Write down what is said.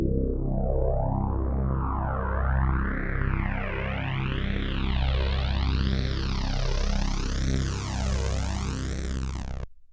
(no speech)